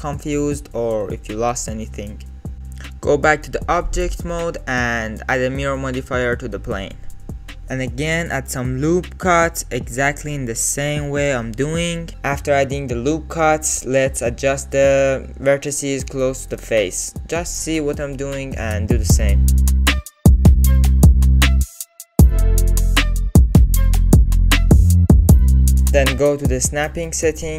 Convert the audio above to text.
confused or if you lost anything. Go back to the object mode and add a mirror modifier to the plane. And again add some loop cuts exactly in the same way I'm doing. After adding the loop cuts, let's adjust the vertices close to the face. Just see what I'm doing and do the same. Then go to the snapping setting